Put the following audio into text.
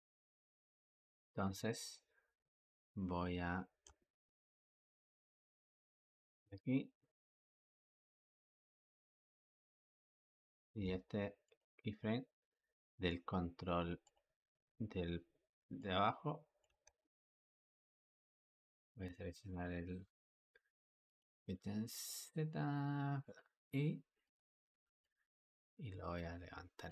Entonces voy a aquí y este keyframe del control de abajo. Voy a seleccionar el Z y lo voy a levantar.